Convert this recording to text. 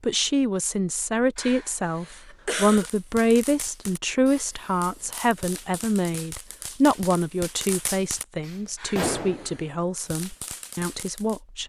but she was sincerity itself, one of the bravest and truest hearts heaven ever made, not one of your two-faced things, too sweet to be wholesome. Out his watch.